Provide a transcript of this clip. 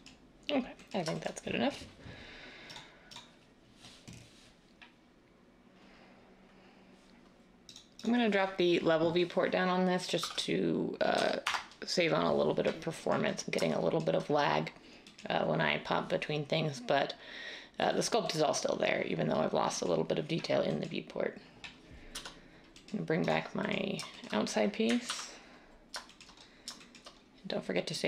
Okay, I think that's good enough. I'm going to drop the level viewport down on this just to save on a little bit of performance. I'm getting a little bit of lag when I pop between things, but the sculpt is all still there, even though I've lost a little bit of detail in the viewport. I'm going to bring back my outside piece. Don't forget to save